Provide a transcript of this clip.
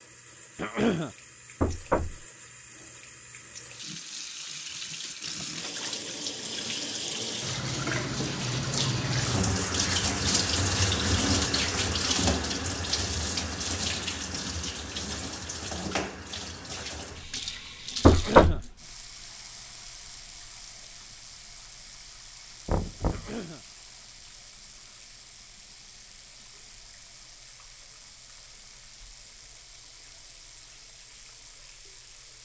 (no speech)